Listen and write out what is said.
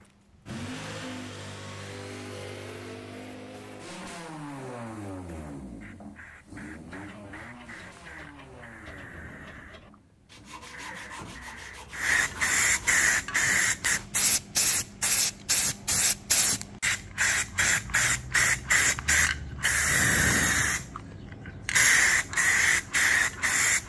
(no speech)